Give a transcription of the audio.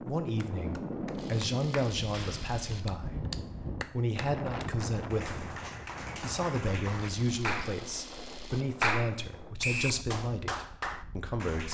One evening, as Jean Valjean was passing by, when he had not Cosette with him, he saw the beggar in his usual place, beneath the lantern which had just been lighted, encumbered